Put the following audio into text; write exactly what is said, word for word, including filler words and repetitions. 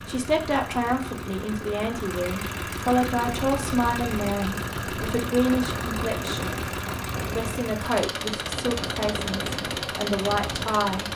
She stepped out triumphantly into the ante-room, followed by a tall, smiling man with a greenish complexion, dressed in a coat with silk facings and a white tie.